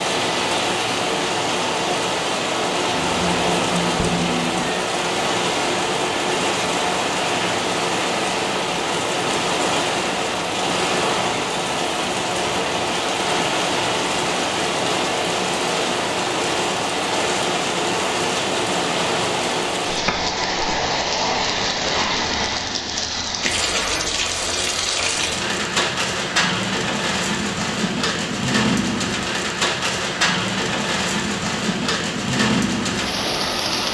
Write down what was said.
(no speech)